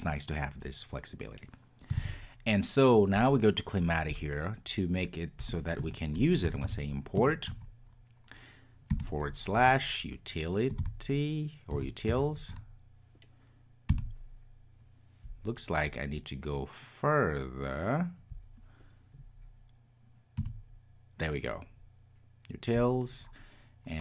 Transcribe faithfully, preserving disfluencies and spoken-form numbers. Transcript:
It's nice to have this flexibility. And so now we go to Claymatic here to make it so that we can use it. I'm going to say import forward slash utility or utils. Looks like I need to go further. There we go. Utils.